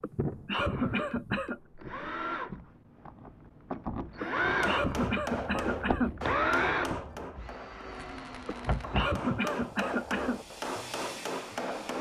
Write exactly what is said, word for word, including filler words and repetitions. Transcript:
(no speech)